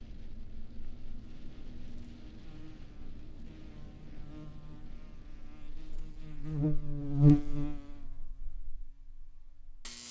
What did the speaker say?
(no speech)